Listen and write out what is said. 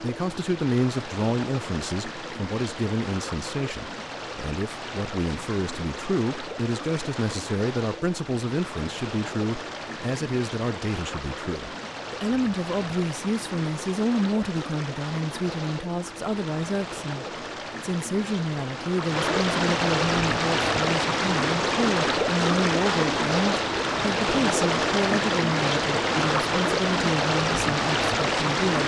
They constitute the means of drawing inferences from what is given in sensation. And if what we infer is to be true, it is just as necessary that our principles of inference should be true as it is that our data should be true. The element of obvious usefulness is all the more to be counted on in sweetening tasks otherwise irksome. Sensation reality, the responsibility of man-thought lies with man, clear in the new order of things, take the place of theological reality, the responsibility of man to some abstract idea.